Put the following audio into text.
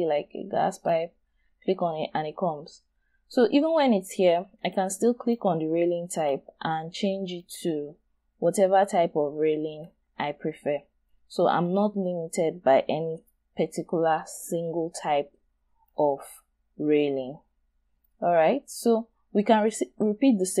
like a gas pipe, click on it and it comes. So even when it's here, I can still click on the railing type and change it to whatever type of railing I prefer. So I'm not limited by any particular single type of railing. Alright, so we can repeat the